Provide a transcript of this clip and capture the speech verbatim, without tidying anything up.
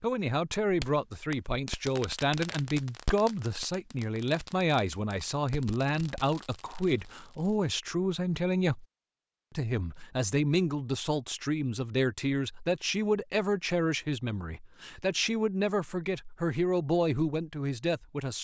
Oh, anyhow, Terry brought the three pints Joe was standing, and begob, the sight nearly left my eyes when I saw him land out a quid. Oh, as true as I'm telling you. To him, as they mingled the salt streams of their tears, that she would ever cherish his memory, that she would never forget her hero boy who went to his death with a